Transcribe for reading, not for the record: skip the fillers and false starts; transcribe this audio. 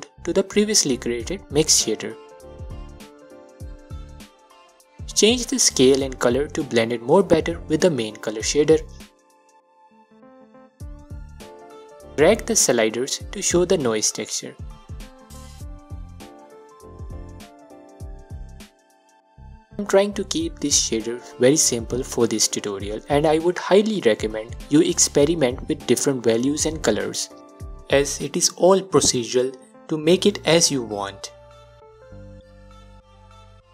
to the previously created mix shader. Change the scale and color to blend it more better with the main color shader. Drag the sliders to show the noise texture. I'm trying to keep this shader very simple for this tutorial, and I would highly recommend you experiment with different values and colors, as it is all procedural to make it as you want.